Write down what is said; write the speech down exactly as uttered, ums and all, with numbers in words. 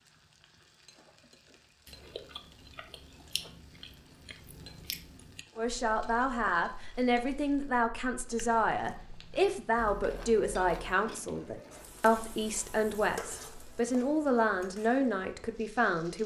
Or shalt thou have, and everything that thou canst desire, if thou but do as I counsel thee, south, east, and west. But in all the land no knight could be found who